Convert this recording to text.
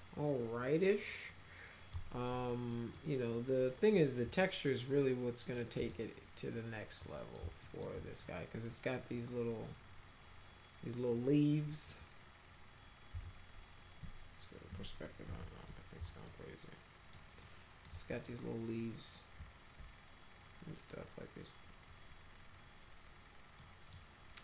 alrightish. You know, the thing is, the texture is really what's going to take it to the next level for this guy, because it's got these little leaves. Let's get a perspective on that. I think it's going crazy. It's got these little leaves and stuff like this.